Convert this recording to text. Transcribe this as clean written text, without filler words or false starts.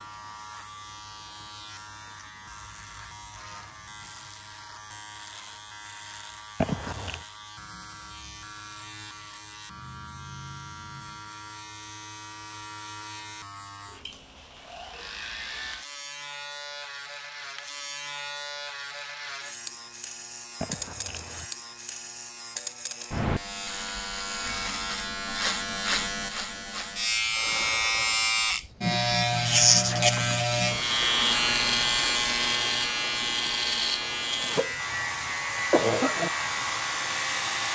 (no speech)